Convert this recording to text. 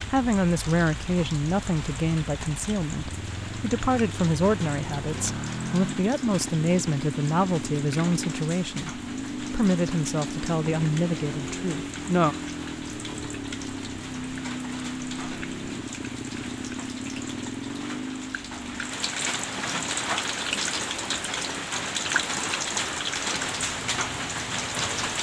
Having on this rare occasion nothing to gain by concealment, he departed from his ordinary habits, and with the utmost amazement at the novelty of his own situation, permitted himself to tell the unmitigated truth. No.